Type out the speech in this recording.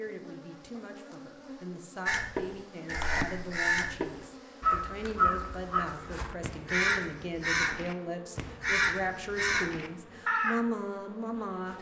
It would be too much for her, and the soft, baby hands patted the warm cheeks. The tiny rosebud mouth was pressed again and again to the pale lips with rapturous cooings. "Mamma, mamma!"